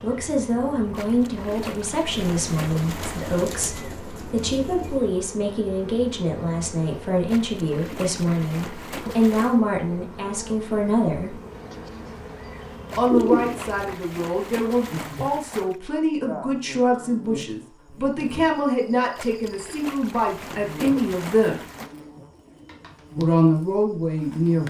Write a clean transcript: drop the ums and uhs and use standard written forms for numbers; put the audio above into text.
Looks as though I'm going to hold a reception this morning, said Oakes. The chief of police making an engagement last night for an interview this morning, and now Martin asking for another. On the right side of the road there were also plenty of good shrubs and bushes, but the camel had not taken a single bite at any of them. But on the roadway near